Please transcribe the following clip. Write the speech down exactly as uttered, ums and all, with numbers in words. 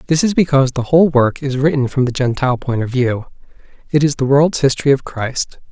This is because the whole work is written from the Gentile point of view. It is the world's history of Christ.